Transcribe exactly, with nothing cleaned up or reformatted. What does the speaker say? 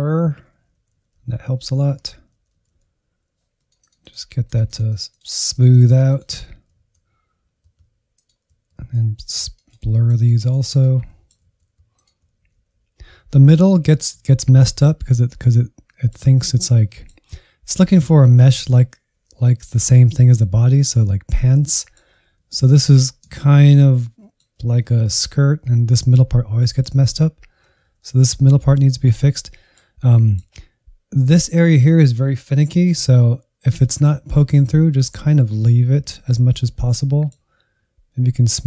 That helps a lot. Just get that to smooth out. And then blur these also. The middle gets gets messed up because it because it it thinks it's like it's looking for a mesh like like the same thing as the body, so like pants. So this is kind of like a skirt, and this middle part always gets messed up. So this middle part needs to be fixed. Um, this area here is very finicky, so if it's not poking through, just kind of leave it as much as possible. And you can